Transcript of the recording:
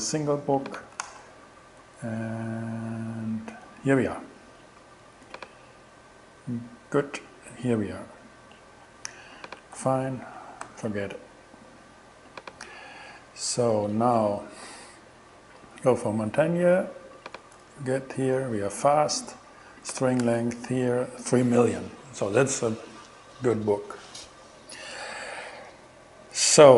single book, and here we are. Good, here we are. Fine, forget it. So now go for Montaigne, get here, we are fast, string length here 3 million. So that's a good book. So